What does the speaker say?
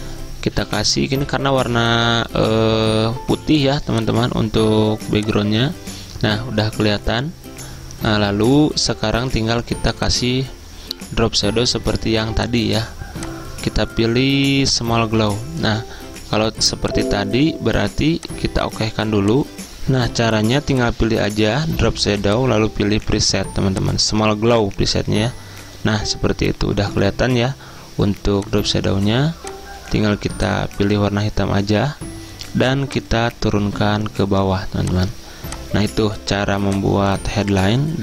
kita kasih ini karena warna putih ya teman-teman untuk backgroundnya. Nah udah kelihatan. Nah lalu sekarang tinggal kita kasih drop shadow seperti yang tadi ya. Kita pilih small glow. Nah kalau seperti tadi berarti kita okekan dulu. Nah caranya tinggal pilih aja drop shadow lalu pilih preset teman-teman, small glow presetnya. Nah seperti itu udah kelihatan ya untuk drop shadownya. Tinggal kita pilih warna hitam aja dan kita turunkan ke bawah teman-teman. Nah itu cara membuat headline